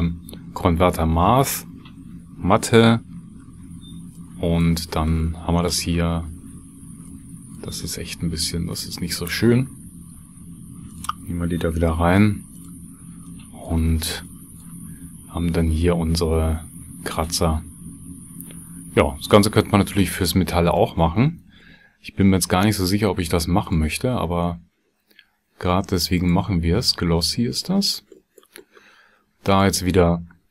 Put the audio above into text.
Converter Math, Mathe und dann haben wir das hier. Das ist echt ein bisschen, das ist nicht so schön. Nehmen wir die da wieder rein und haben dann hier unsere Kratzer. Ja, das Ganze könnte man natürlich fürs Metall auch machen. Ich bin mir jetzt gar nicht so sicher, ob ich das machen möchte, aber gerade deswegen machen wir es. Glossy ist das. Da jetzt wieder